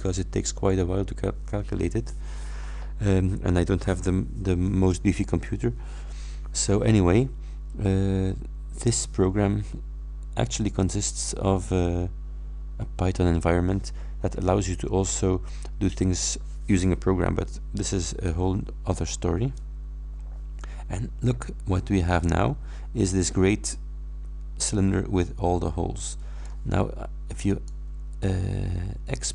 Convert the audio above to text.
because it takes quite a while to calculate it, and I don't have the most beefy computer. So anyway, this program actually consists of a Python environment that allows you to also do things using a program, but this is a whole other story. And look, what we have now is this great cylinder with all the holes. Now if you export